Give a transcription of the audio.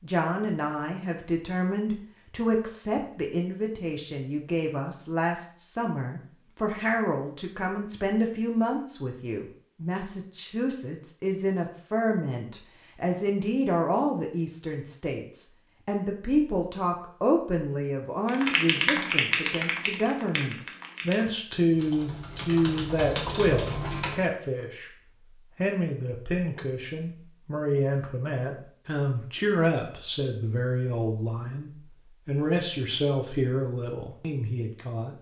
John and I have determined to accept the invitation you gave us last summer for Harold to come and spend a few months with you. Massachusetts is in a ferment, as indeed are all the eastern states, and the people talk openly of armed resistance against the government. That's to that quilt, Catfish. Hand me the pincushion, Marie Antoinette. Cheer up, said the very old lion, and rest yourself here a little. He had caught.